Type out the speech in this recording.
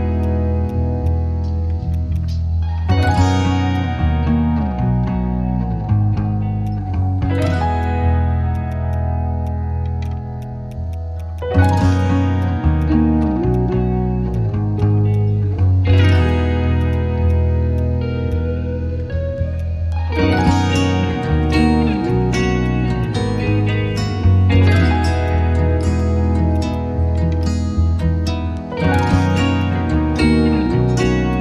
(no speech)